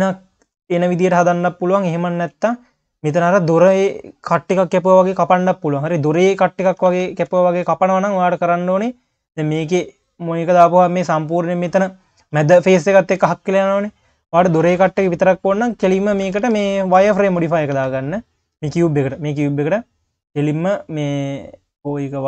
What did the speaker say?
එන විදියට හදන්න පුළුවන්. එහෙම නැත්නම් මෙතන අර දොරේ කට් එකක් කැපුවා වගේ කපන්නත් පුළුවන්. හරි දොරේ කට් එකක් වගේ කැපුවා වගේ කපනවා නම් ඔයාලට කරන්න ඕනේ දැන් මේකේ මොනික දාපුවා මේ සම්පූර්ණයෙන් මෙතන මැද ෆේස් එකත් එක්ක හක් කියලා යනවනේ. ඔයාලට දොරේ කට් එක විතරක් ඕන නම් කෙලින්ම මේකට මේ වයර් ෆ්‍රේම් මොඩිෆයි එක දාගන්න. මේ කියුබ් එකට කෙලින්ම මේ ඕ එක